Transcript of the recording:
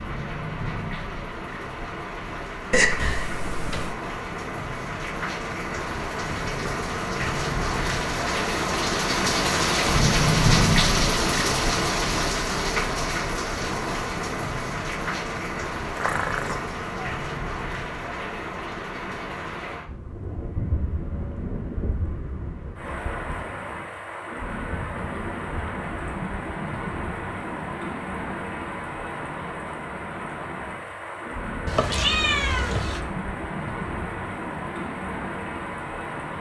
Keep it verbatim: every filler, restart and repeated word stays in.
(no speech)